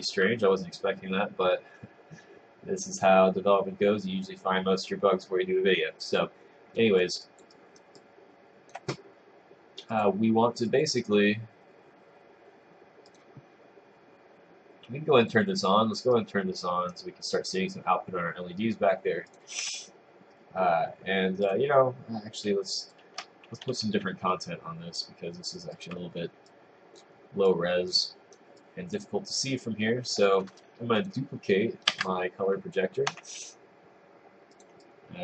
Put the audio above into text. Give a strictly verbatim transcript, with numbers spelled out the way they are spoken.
strange. I wasn't expecting that, but this is how development goes. You usually find most of your bugs before you do a video. So, anyways, uh, we want to basically, we can go ahead and turn this on. Let's go ahead and turn this on so we can start seeing some output on our L E Ds back there. Uh, and uh, you know, actually, let's let's put some different content on this because this is actually a little bit low res and difficult to see from here. So I'm going to duplicate my color projector.